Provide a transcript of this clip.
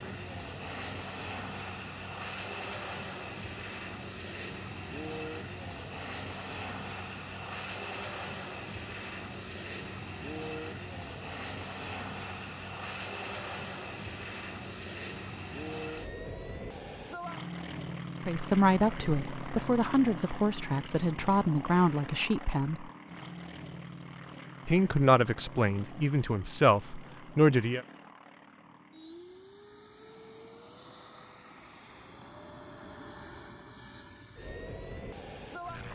Traced them right up to it, but for the hundreds of horse tracks that had trodden the ground like a sheep pen. Kane could not have explained, even to himself, nor did he.